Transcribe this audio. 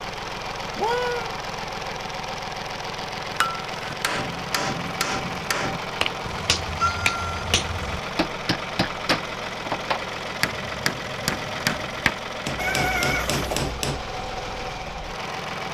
What?